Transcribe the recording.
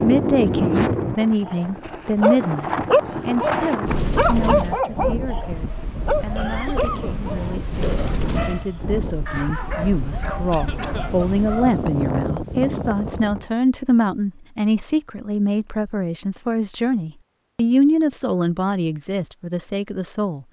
Midday came, then evening, then midnight, and still no Master Peter appeared, and the Mama became really serious. "Into this opening you must crawl, holding a lamp in your mouth." His thoughts now turned to the mountain, and he secretly made preparations for his journey. The union of soul and body exists for the sake of the soul,